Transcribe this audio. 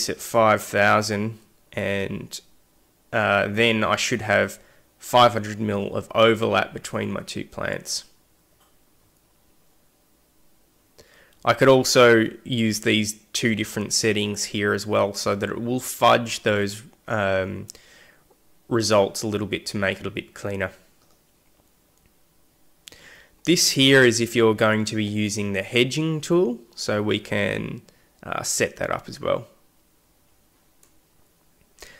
at 5,000, and then I should have 500 mil of overlap between my two plants. I could also use these two different settings here as well, so that it will fudge those results a little bit to make it a bit cleaner. This here is if you're going to be using the hedging tool, so we can set that up as well.